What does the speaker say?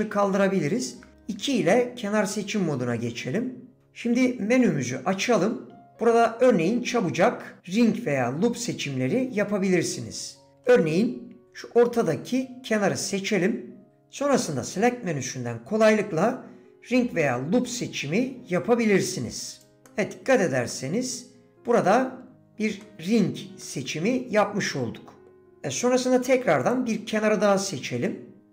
kaldırabiliriz. 2 ile kenar seçim moduna geçelim. Şimdi menümüzü açalım. Burada örneğin çabucak ring veya loop seçimleri yapabilirsiniz. Örneğin şu ortadaki kenarı seçelim. Sonrasında select menüsünden kolaylıkla ring veya loop seçimi yapabilirsiniz. Evet, dikkat ederseniz burada bir ring seçimi yapmış olduk. Sonrasında tekrardan bir kenarı daha seçelim.